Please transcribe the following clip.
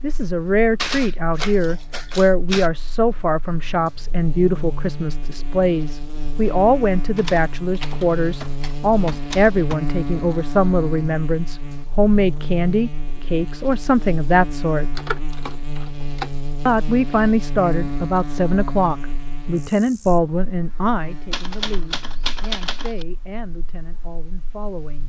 This is a rare treat out here, where we are so far from shops and beautiful Christmas displays. We all went to the bachelors' quarters, almost everyone taking over some little remembrance, homemade candy, cakes, or something of that sort. But we finally started about 7 o'clock, Lieutenant Baldwin and I taking the lead, and Fay and Lieutenant Alden following.